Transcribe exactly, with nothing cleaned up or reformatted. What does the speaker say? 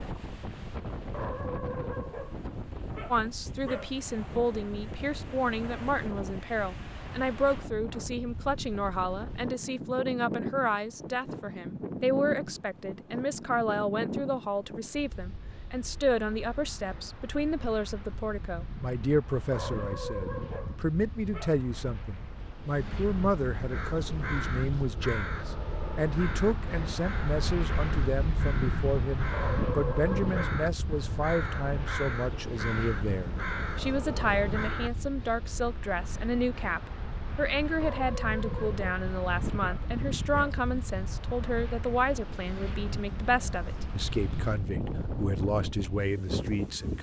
Once, through the peace enfolding me, pierced warning that Martin was in peril, and I broke through to see him clutching Norhala, and to see floating up in her eyes death for him. They were expected, and Miss Carlyle went through the hall to receive them, and stood on the upper steps between the pillars of the portico. "My dear Professor," I said, "permit me to tell you something. My poor mother had a cousin whose name was James, and he took and sent messes unto them from before him, but Benjamin's mess was five times so much as any of theirs." She was attired in a handsome dark silk dress and a new cap. Her anger had had time to cool down in the last month, and her strong common sense told her that the wiser plan would be to make the best of it. Escaped convict who had lost his way in the streets and